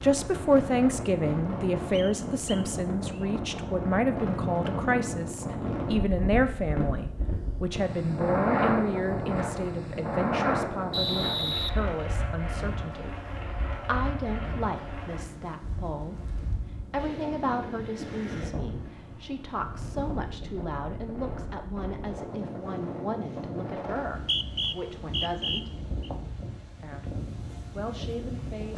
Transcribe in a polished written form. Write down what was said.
Just before Thanksgiving, the affairs of the Simpsons reached what might have been called a crisis, even in their family, which had been born and reared in a state of adventurous poverty and perilous uncertainty. I don't like Miss Stackpole. Everything about her displeases me. She talks so much too loud and looks at one as if one wanted to look at her, which one doesn't. Well-shaven face,